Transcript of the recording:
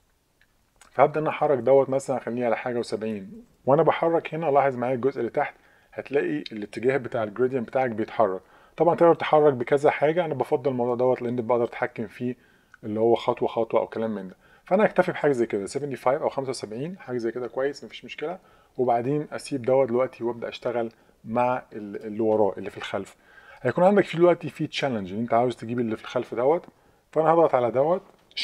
فهبدأ ان احرك دوت مثلا اخليه على حاجة و70. وانا بحرك هنا لاحظ معايا الجزء اللي تحت هتلاقي الاتجاه بتاع الجريدينت بتاعك بيتحرك. طبعا تقدر تحرك بكذا حاجة، انا بفضل الموضوع دوت لان بقدر اتحكم فيه اللي هو خطوة خطوة او كلام من ده. فانا اكتفي بحاجة زي كده 75 او 75 حاجة زي كده كويس مفيش مشكلة. وبعدين اسيب دوت دلوقتي وابدأ اشتغل مع اللي وراه اللي في الخلف. هيكون عندك في دلوقتي في تشالنج ان انت عاوز تجيب اللي في الخلف دوت، فانا هضغط على دوت